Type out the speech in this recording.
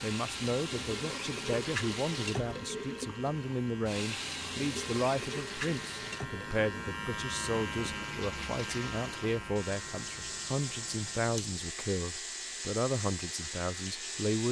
They must know that the wretched beggar who wanders about the streets of London in the rain leads the life of a prince compared with the British soldiers who are fighting out here for their country. Hundreds and thousands were killed, but other hundreds of thousands lay wounded.